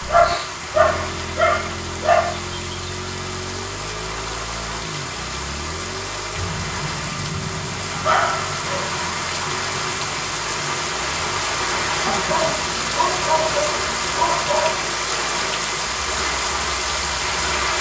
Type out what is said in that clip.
(no speech)